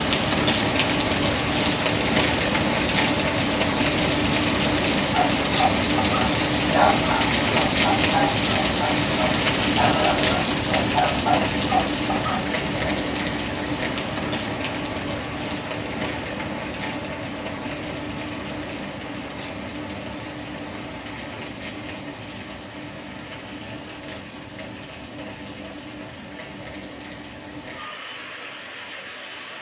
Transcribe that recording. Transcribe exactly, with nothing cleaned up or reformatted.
(no speech)